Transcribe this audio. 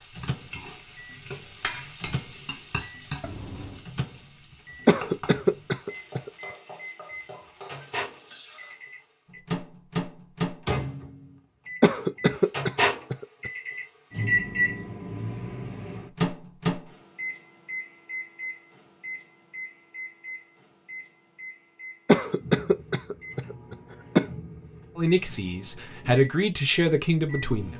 Nixies had agreed to share the kingdom between them.